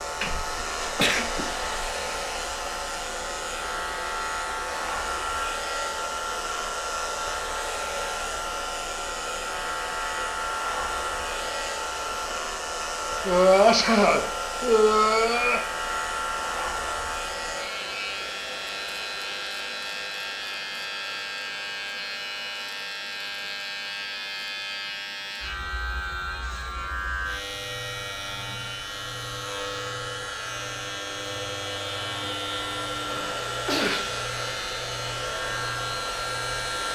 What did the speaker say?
(no speech)